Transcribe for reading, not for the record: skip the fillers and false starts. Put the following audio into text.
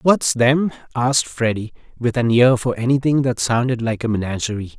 "What's them?" asked Freddie, with an ear for anything that sounded like a menagerie.